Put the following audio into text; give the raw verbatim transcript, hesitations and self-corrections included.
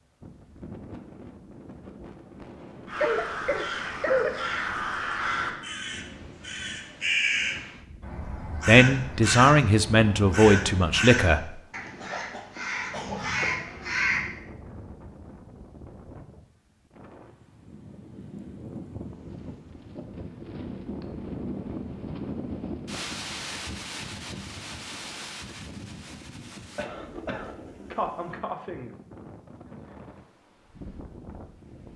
Then, desiring his men to avoid too much liquor, I'm coughing.